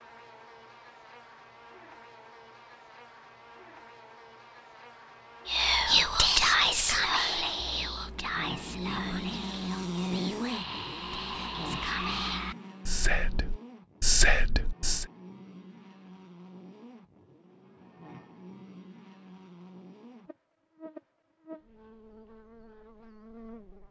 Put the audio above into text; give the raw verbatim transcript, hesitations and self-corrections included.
You will die slowly. You will die slowly. Beware, death is coming. Said, said, said.